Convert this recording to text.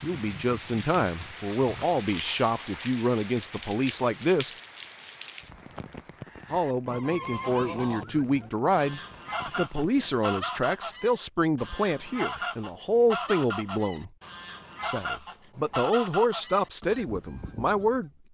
You'll be just in time, for we'll all be shocked if you run against the police like this. Hollow, by making for it when you're too weak to ride, if the police are on his tracks, they'll spring the plant here, and the whole thing will be blown. Saddle. But the old horse stopped steady with him, my word.